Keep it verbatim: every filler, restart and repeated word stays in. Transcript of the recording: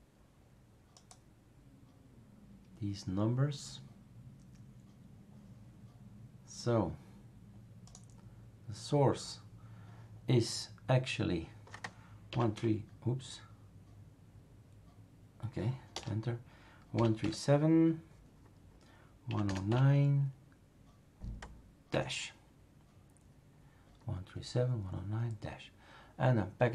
these numbers. So the source is actually one three oops okay enter one three seven one oh nine dash one three seven one oh nine dash, and I'm back